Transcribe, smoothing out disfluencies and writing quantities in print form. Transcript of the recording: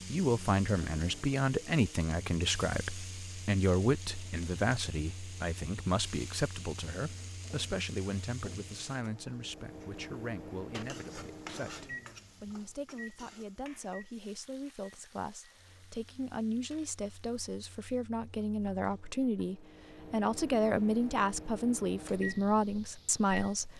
you will find her manners beyond anything I can describe, and your wit and vivacity, I think, must be acceptable to her, especially when tempered with the silence and respect which her rank will inevitably excite." When he mistakenly thought he had done so, he hastily refilled his glass, taking unusually stiff doses for fear of not getting another opportunity, and altogether omitting to ask Puffin's leave for these maraudings. Smiles,